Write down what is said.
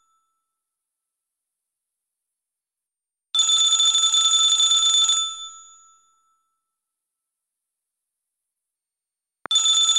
(no speech)